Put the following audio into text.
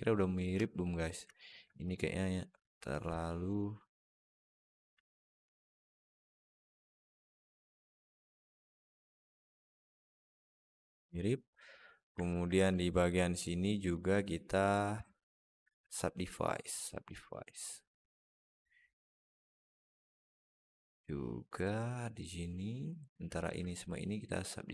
Kira udah mirip belum guys? Ini kayaknya terlalu mirip. Kemudian di bagian sini juga kita subdivide. Juga di sini antara ini sama ini kita subdivide.